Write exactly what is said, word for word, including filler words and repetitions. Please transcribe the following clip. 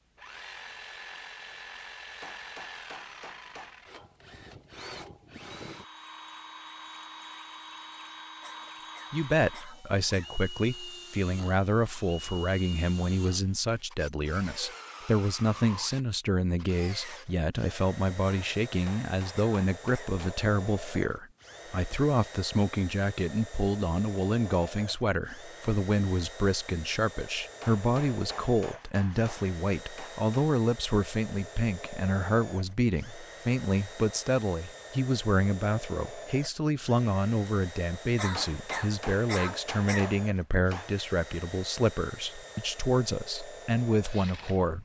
"You bet," I said quickly, feeling rather a fool for ragging him when he was in such deadly earnest. There was nothing sinister in the gaze, yet I felt my body shaking as though in the grip of a terrible fear. I threw off the smoking jacket and pulled on a woolen golfing sweater, for the wind was brisk and sharpish. Her body was cold and deathly white, although her lips were faintly pink and her heart was beating, faintly but steadily. He was wearing a bathrobe, hastily flung on over a damp bathing suit, his bare legs terminating in a pair of disreputable slippers. He reached towards us, and with one accord